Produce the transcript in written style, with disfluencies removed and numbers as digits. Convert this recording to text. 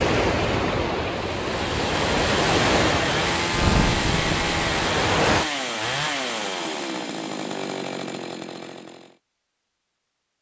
(no speech)